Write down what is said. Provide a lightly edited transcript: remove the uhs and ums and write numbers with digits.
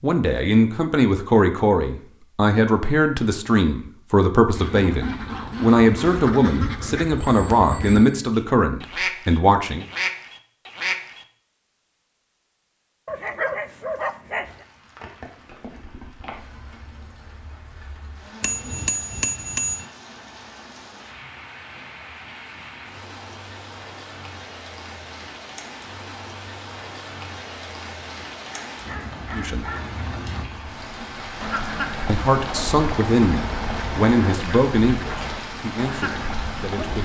One day, in company with Kory Kory, I had repaired to the stream for the purpose of bathing, when I observed a woman sitting upon a rock in the midst of the current, and watching. My heart sunk within me when, in his broken English, he answered me that it could